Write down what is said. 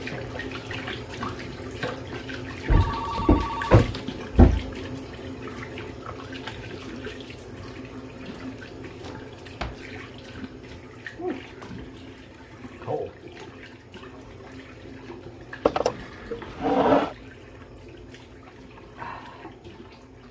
Cold.